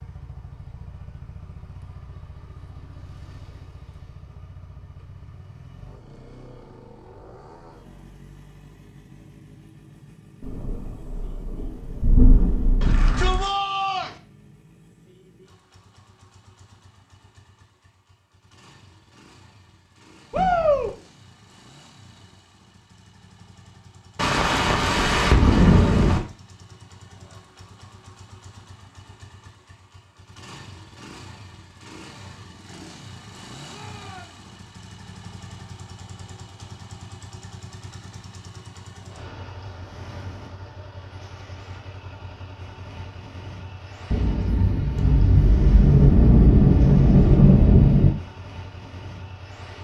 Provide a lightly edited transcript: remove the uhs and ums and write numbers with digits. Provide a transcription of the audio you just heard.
(no speech)